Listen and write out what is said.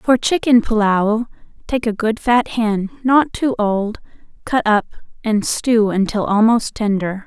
For chicken pulao, take a good fat hen, not too old, cut up, and stew until almost tender.